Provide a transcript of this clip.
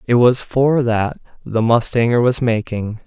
It was for that the mustanger was making.